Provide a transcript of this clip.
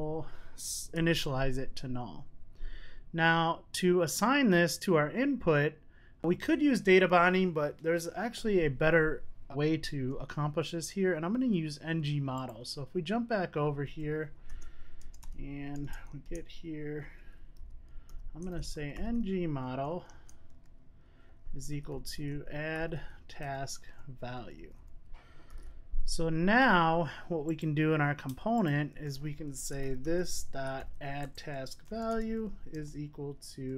we'll initialize it to null. Now to assign this to our input, we could use data binding, but there's actually a better way to accomplish this here, and I'm going to use ngModel. So if we jump back over here and we get here, I'm going to say ngModel is equal to add task value. So now what we can do in our component is we can say this dot add task value is equal to